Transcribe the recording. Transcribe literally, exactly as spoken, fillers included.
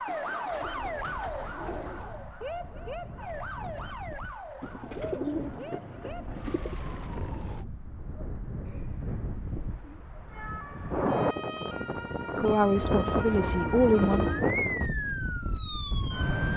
Our responsibility all in one.